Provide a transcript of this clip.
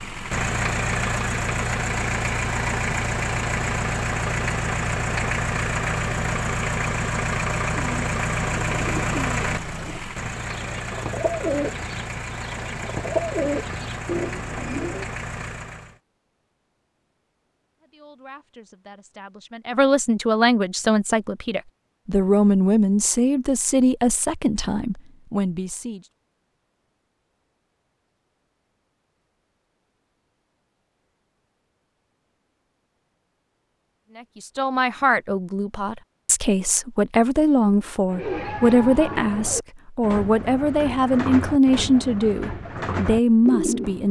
Rafters of that establishment ever listened to a language so encyclopedic. The Roman women saved the city a second time when besieged. Neck, you stole my heart, O glue-pot. In this case, whatever they long for, whatever they ask, or whatever they have an inclination to do, they must be